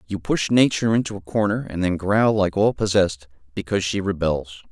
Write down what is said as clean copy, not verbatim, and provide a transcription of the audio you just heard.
You push nature into a corner and then growl like all possessed because she rebels.